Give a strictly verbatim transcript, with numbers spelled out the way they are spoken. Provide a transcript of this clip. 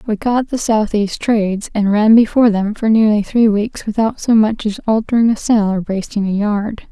We caught the southeast trades and ran before them for nearly three weeks without so much as altering a sail or bracing a yard.